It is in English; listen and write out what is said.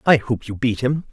I hope you beat him.